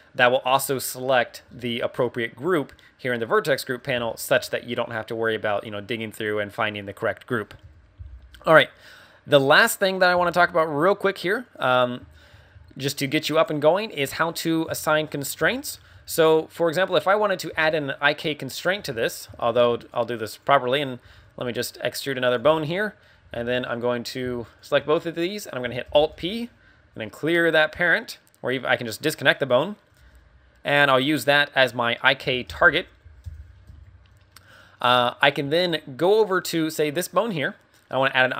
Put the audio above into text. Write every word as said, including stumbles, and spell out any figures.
That will also select the appropriate group here in the vertex group panel, such that you don't have to worry about, you know, digging through and finding the correct group. All right, the last thing that I want to talk about real quick here, um, just to get you up and going, is how to assign constraints. So, for example, if I wanted to add an I K constraint to this, although I'll do this properly, and let me just extrude another bone here, and then I'm going to select both of these, and I'm going to hit Alt P, and then clear that parent, or even I can just disconnect the bone, and I'll use that as my I K target. Uh, I can then go over to, say, this bone here. I want to add an